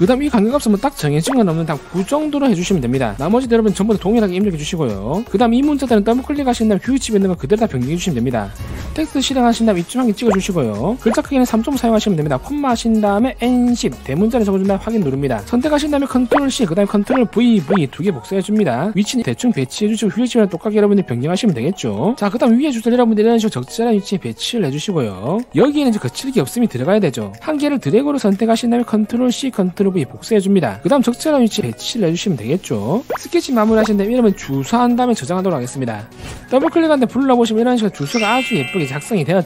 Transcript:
그 다음 이 간격값은 딱 정해진 건 없는 단 9 정도로 해주시면 됩니다. 나머지도 여러분 전부 다 동일하게 입력해 주시고요. 그 다음 이 문자들은 더블 클릭하신 다음 휴지집에 있는 거 그대로 다 변경해 주시면 됩니다. 텍스트 실행하신 다음 이점 한개 찍어주시고요. 글자 크기는 3점 사용하시면 됩니다. 콤마 하신 다음에 N10 대문자를 적어준 다음에 확인 누릅니다. 선택하신 다음에 컨트롤 C 그 다음에 컨트롤 V 두 개 복사해줍니다. 위치는 대충 배치해주시고 휴지집이랑 똑같게 여러분들이 변경하시면 되겠죠. 자, 그 다음 위에 주소를 여러분들이 이런 식으로 적절한 위치에 배치를 해주시고요. 여기에는 이제 거칠 게 없음이 들어가야 되죠. 한 개를 드래그로 선택하신 다음에 컨트롤 C 컨트롤 V 복사해줍니다. 그 다음 적절한 위치에 배치를 해주시면 되겠죠. 스케치 마무리하신 다음에 이러면 주소한 다음에 저장하도록 하겠습니다. 더블 클릭한 다음에 불러보시면 이런 식으로 주소가 아주 예쁘게 작성이 되었죠.